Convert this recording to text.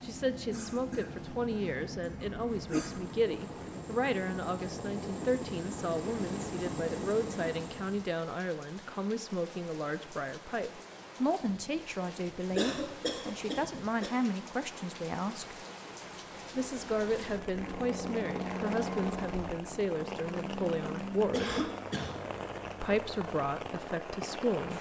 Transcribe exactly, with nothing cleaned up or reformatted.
She said she'd smoked it for twenty years, and it always makes me giddy. The writer, in August nineteen thirteen, saw a woman seated by the roadside in County Down, Ireland, calmly smoking a large briar pipe. Modern teacher, I do believe, and she doesn't mind how many questions we ask. Missus Garbutt had been twice married, her husbands having been sailors during the Napoleonic Wars. Pipes were brought, effect to swoon.